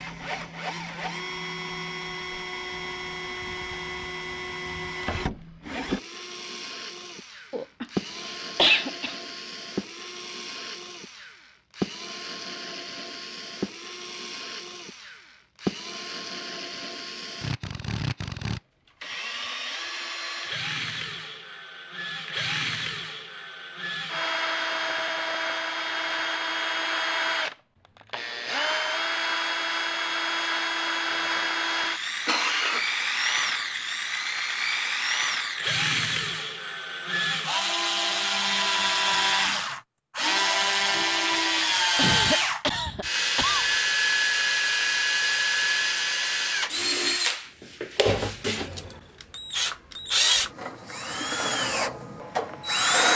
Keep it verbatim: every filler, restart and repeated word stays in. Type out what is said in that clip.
(no speech)